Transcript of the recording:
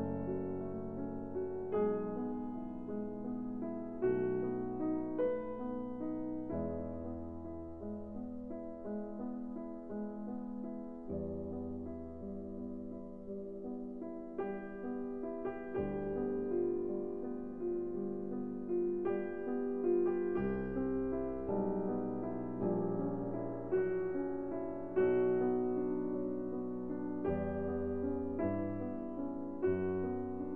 (no speech)